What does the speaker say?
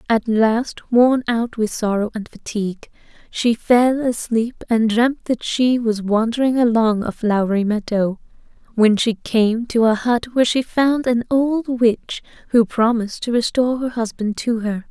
At last, worn out with sorrow and fatigue, she fell asleep and dreamt that she was wandering along a flowery meadow, when she came to a hut where she found an old witch who promised to restore her husband to her.